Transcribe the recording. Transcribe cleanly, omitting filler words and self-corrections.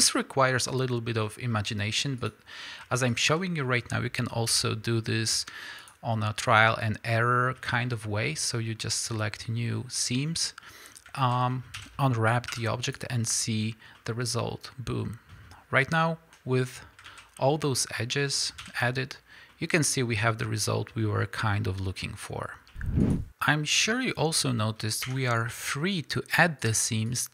This requires a little bit of imagination, but as I'm showing you right now, you can also do this on a trial and error kind of way. So you just select new seams, unwrap the object and see the result. Boom. Right now, with all those edges added, you can see we have the result we were kind of looking for. I'm sure you also noticed we are free to add the seams